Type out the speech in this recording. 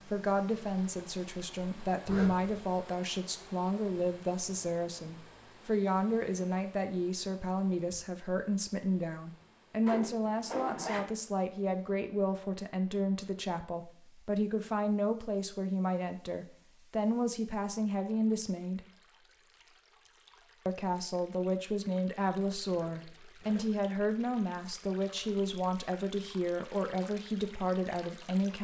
"For God defend," said Sir Tristram, "that through my default thou shouldst longer live thus a Saracen. For yonder is a knight that ye, Sir Palomides, have hurt and smitten down." And when Sir Launcelot saw this light he had great will for to enter into the chapel, but he could find no place where he might enter. Then was he passing heavy and dismayed a castle, the which was named Abblasoure, and he had heard no mass, the which he was wont ever to hear or ever he departed out of any castle.